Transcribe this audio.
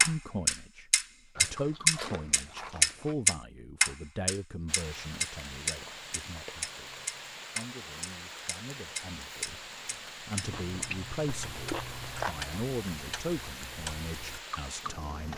token coinage. A token coinage of full value for the day of conversion at any rate is not considered under the new standard of energy and to be replaceable by an ordinary token coinage as time